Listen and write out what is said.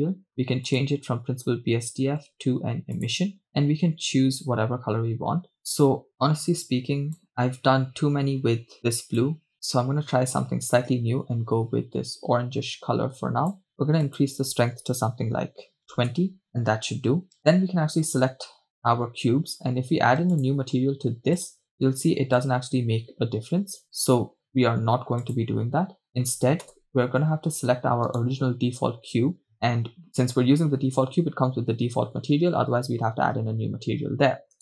We can change it from principal BSDF to an emission, and we can choose whatever color we want. So honestly speaking, I've done too many with this blue. So I'm going to try something slightly new and go with this orangish color for now. We're going to increase the strength to something like 20, and that should do. Then we can actually select our cubes, and if we add in a new material to this, you'll see it doesn't actually make a difference. So we are not going to be doing that. Instead, we're going to have to select our original default cube, and since we're using the default cube, it comes with the default material, otherwise we'd have to add in a new material there.